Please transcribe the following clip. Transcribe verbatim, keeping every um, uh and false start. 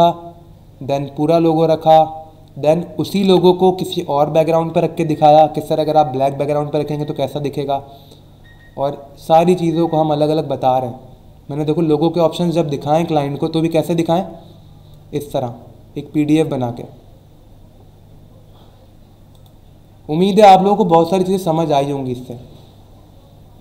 Then पूरा लोगो रखा, then उसी लोगो को किसी और बैकग्राउंड पर रख के दिखाया किस तरह अगर आप ब्लैक बैकग्राउंड पर रखेंगे तो कैसा दिखेगा, और सारी चीज़ों को हम अलग अलग बता रहे हैं। मैंने देखो लोगो के ऑप्शन जब दिखाएं क्लाइंट को तो भी कैसे दिखाएं, इस तरह एक पीडीएफ बना के। उम्मीद है आप लोगों को बहुत सारी चीज़ें समझ आई होंगी इससे।